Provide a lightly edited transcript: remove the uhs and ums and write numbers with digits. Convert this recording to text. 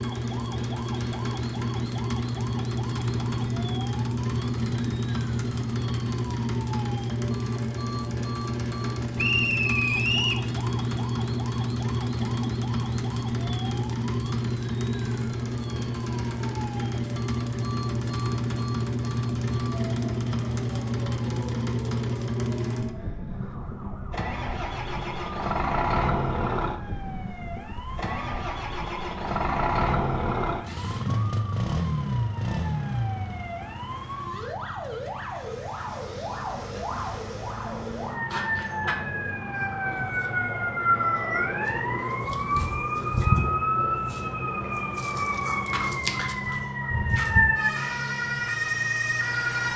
(no speech)